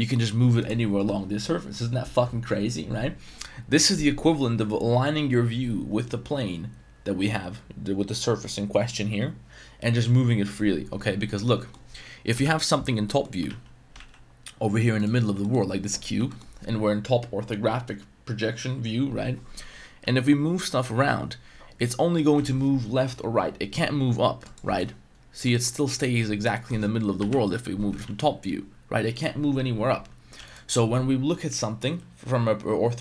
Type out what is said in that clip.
you can just move it anywhere along this surface. Isn't that fucking crazy, right? This is the equivalent of aligning your view with the plane that we have, with the surface in question here, and just moving it freely, okay? Because look, if you have something in top view over here in the middle of the world, like this cube, and we're in top orthographic projection view, right? And if we move stuff around, it's only going to move left or right. It can't move up, right? See, it still stays exactly in the middle of the world if we move it from top view, right? It can't move anywhere up. So when we look at something from an